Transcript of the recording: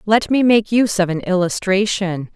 Let me make use of an illustration.